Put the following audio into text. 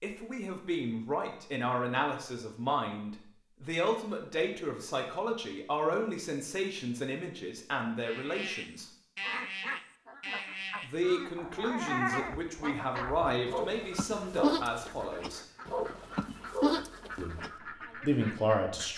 If we have been right in our analysis of mind, the ultimate data of psychology are only sensations and images and their relations. The conclusions at which we have arrived may be summed up as follows. Leaving Clara to